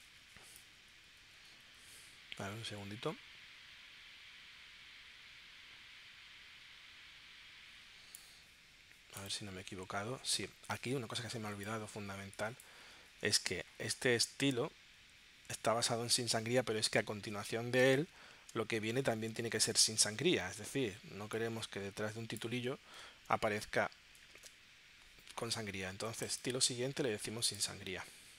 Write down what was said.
A ver, un segundito. A ver si no me he equivocado. Sí, aquí una cosa que se me ha olvidado fundamental es que este estilo está basado en Sin Sangría, pero es que a continuación de él lo que viene también tiene que ser Sin Sangría. Es decir, no queremos que detrás de un titulillo aparezca con sangría. Entonces, estilo siguiente le decimos Sin Sangría.